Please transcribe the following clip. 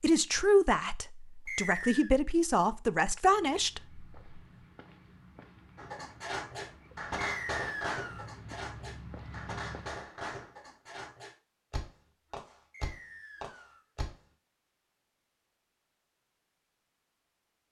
It is true that directly he bit a piece off, the rest vanished.